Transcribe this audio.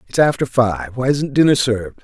It's after 5. Why isn't dinner served?